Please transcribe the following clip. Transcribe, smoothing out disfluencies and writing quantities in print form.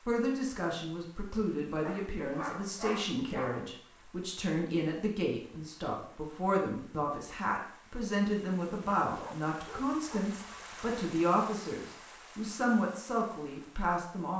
Further discussion was precluded by the appearance of a station carriage, which turned in at the gate and stopped before them. Off his hat, presented them with a bow, not to Constance, but to the officers, who somewhat sulkily passed them on.